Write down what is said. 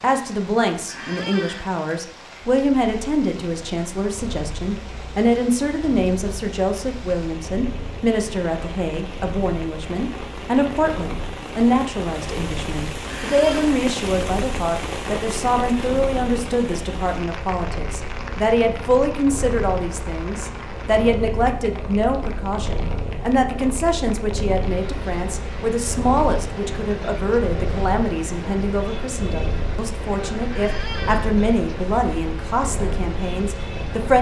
As to the blanks in the English powers, William had attended to his Chancellor's suggestion and had inserted the names of Sir Joseph Williamson, minister at The Hague, a born Englishman, and of Portland, a naturalized Englishman. But they had been reassured by the thought that their sovereign thoroughly understood this department of politics, that he had fully considered all these things, that he had neglected no precaution, and that the concessions which he had made to France were the smallest which could have averted the calamities impending over Christendom. Most fortunate if, after many bloody and costly campaigns, the French